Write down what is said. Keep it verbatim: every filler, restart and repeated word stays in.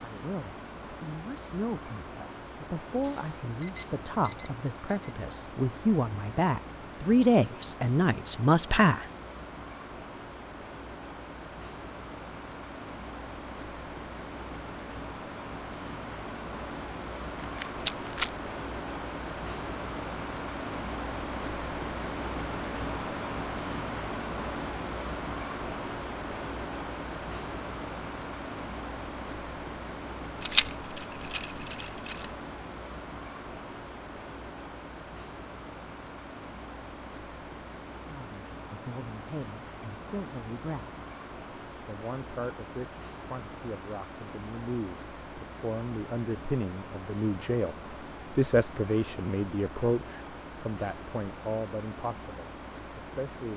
I will. You must know, Princess, that before I can reach the top of this precipice with you on my back, three days and nights must pass. Body, a golden tail, and silvery breast. From one part of which a quantity of rock had been removed to form the underpinning of the new jail. This excavation made the approach from that point all but impossible, especially